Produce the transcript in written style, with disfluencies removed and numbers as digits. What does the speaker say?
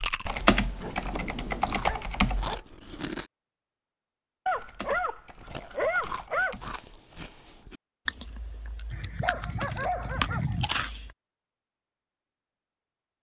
(no speech)